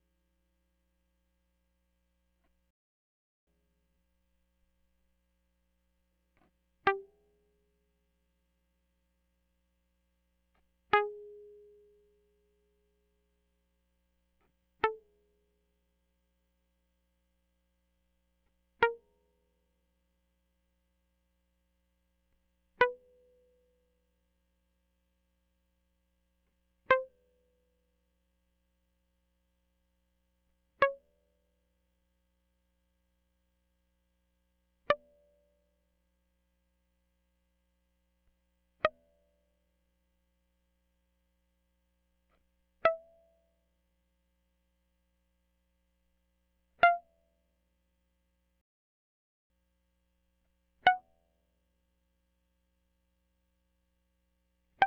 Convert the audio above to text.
(no speech)